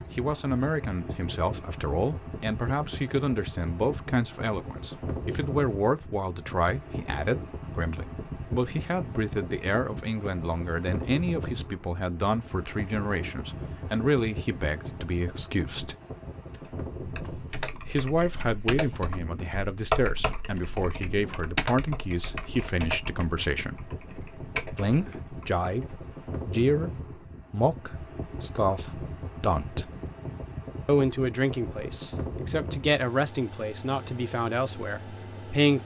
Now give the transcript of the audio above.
He was an American himself, after all, and perhaps he could understand both kinds of eloquence. If it were worth while to try, he added, grimly. But he had breathed the air of England longer than any of his people had done for 3 generations, and really he begged to be excused. His wife had waiting for him at the head of the stairs, and before he gave her the parting kiss, he finished the conversation. Fling, jive, jeer, mock, scoff, taunt. Go into a drinking place, except to get a resting place not to be found elsewhere, paying